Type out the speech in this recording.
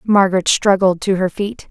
Margaret struggled to her feet.